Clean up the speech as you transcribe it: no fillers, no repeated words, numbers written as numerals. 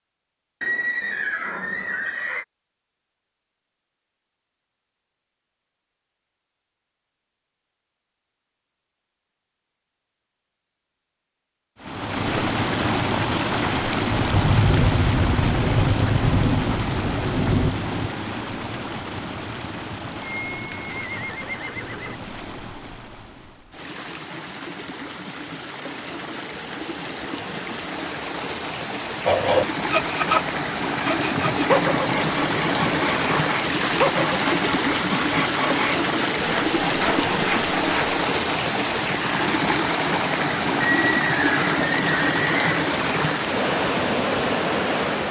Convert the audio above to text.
(no speech)